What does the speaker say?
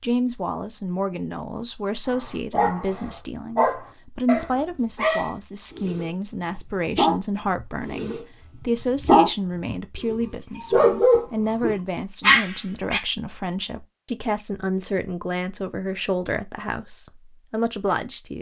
James Wallace and Morgan Knowles were associated in business dealings, but in spite of Mrs. Wallace's schemings and aspirations and heartburnings, the association remained a purely business one, and never advanced an inch in the direction of friendship. She cast an uncertain glance over her shoulder at the house. "I'm much obliged to you,"